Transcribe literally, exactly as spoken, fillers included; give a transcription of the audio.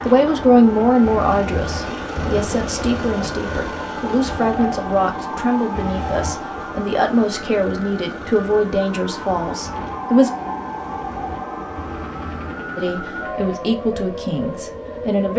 The way was growing more and more arduous. The ascent steeper and steeper. The loose fragments of rocks trembled beneath us, and the utmost care was needed to avoid dangerous falls. It was it was equal to a king's, and in a